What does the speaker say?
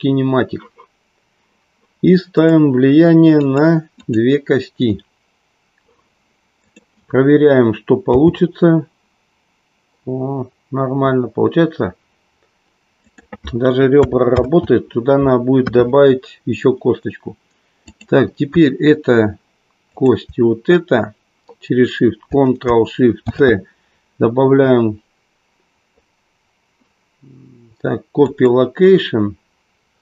кинематик. И ставим влияние на 2 кости. Проверяем, что получится. О, нормально получается. Даже ребра работают. Туда надо будет добавить еще косточку. Так, теперь это кость и вот это. Через Shift, Ctrl-Shift-C добавляем. Так, Copy Location.